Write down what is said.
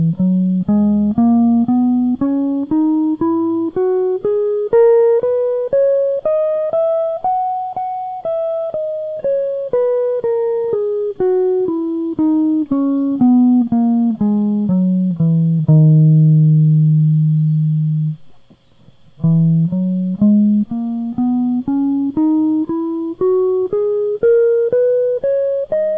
(no speech)